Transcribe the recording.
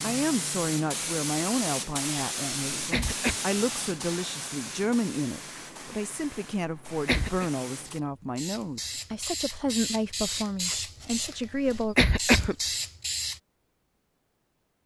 I am sorry not to wear my own alpine hat, Aunt Hazel. I look so deliciously German in it, but I simply can't afford to burn all the skin off my nose. I've such a pleasant life before me, and such agreeable...